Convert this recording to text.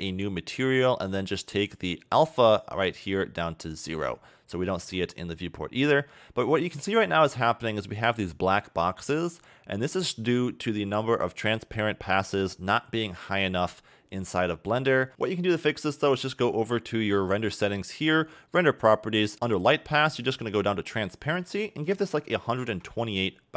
a new material and then just take the alpha right here down to 0. So we don't see it in the viewport either. But what you can see right now is happening is we have these black boxes, and this is due to the number of transparent passes not being high enough inside of Blender. What you can do to fix this though is just go over to your render settings here, render properties. Under light pass, you're just going to go down to transparency and give this like 128